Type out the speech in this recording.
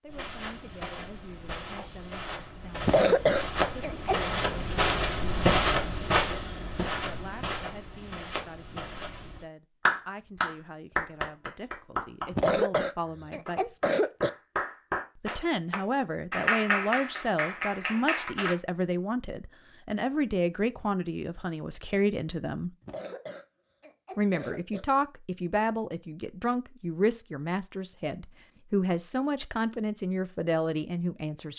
They were playing together as usual when suddenly footsteps sounded. Just a few inches away from her, leading into the entry. "At last the head demon has got its answer," he said. "I can tell you how you can get out of the difficulty, if you will follow my advice." The 10, however, that lay in the large cells got as much to eat as ever they wanted, and every day a great quantity of honey was carried into them. Remember, if you talk, if you babble, if you get drunk, you risk your master's head, who has so much confidence in your fidelity and who answers